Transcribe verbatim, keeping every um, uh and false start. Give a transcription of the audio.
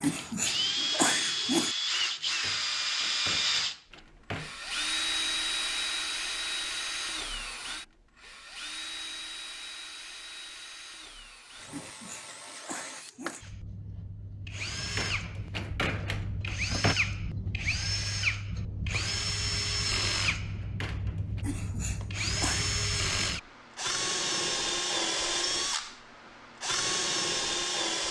(no speech)